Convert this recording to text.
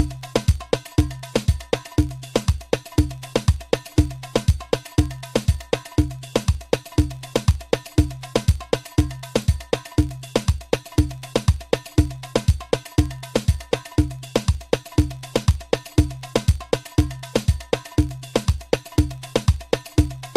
(no speech)